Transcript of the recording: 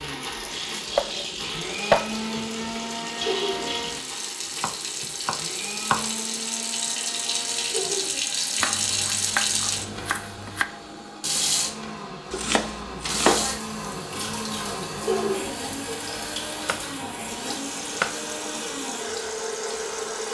(no speech)